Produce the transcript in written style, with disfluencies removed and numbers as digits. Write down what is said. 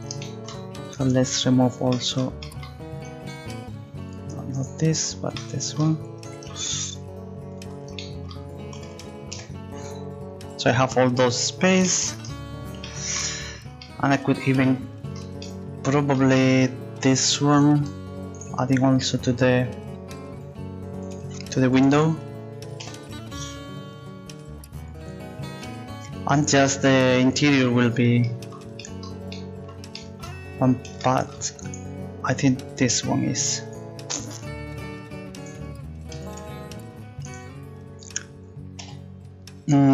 So let's remove also not this but this one. So I have all those space, and I could even probably this one, adding also to the window, and just the interior will be one part. I think this one is.